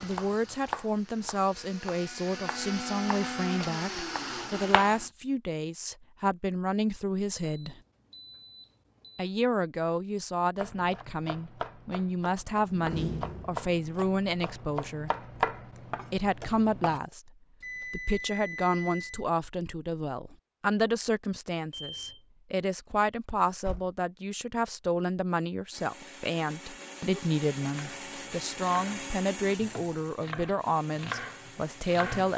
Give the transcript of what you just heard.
The words had formed themselves into a sort of sing-song refrain that, for the last few days, had been running through his head. A year ago you saw this night coming, when you must have money, or face ruin and exposure. It had come at last. The pitcher had gone once too often to the well. Under the circumstances, it is quite impossible that you should have stolen the money yourself, and it needed none. The strong, penetrating odor of bitter almonds was telltale